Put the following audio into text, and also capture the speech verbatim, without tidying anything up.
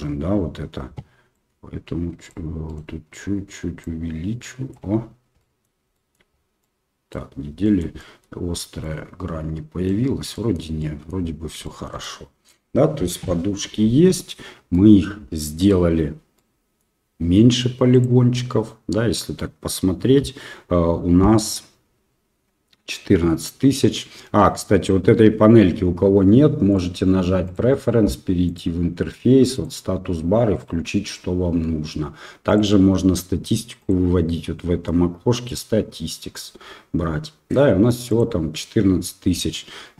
да, вот это. Поэтому тут чуть-чуть увеличу. О. Так, недели острая грань не появилась. Вроде не, вроде бы все хорошо. Да, то есть подушки есть. Мы их сделали меньше полигончиков. Да, если так посмотреть, у нас четырнадцать тысяч. А, кстати, вот этой панельки у кого нет, можете нажать Preference, перейти в интерфейс, вот статус-бар и включить, что вам нужно. Также можно статистику выводить вот в этом окошке Statistics брать. Да, и у нас всего там четырнадцать тысяч